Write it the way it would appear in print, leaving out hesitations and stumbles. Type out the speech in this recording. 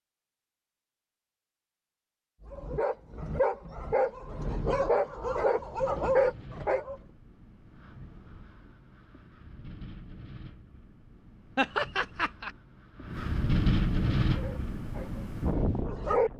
(no speech)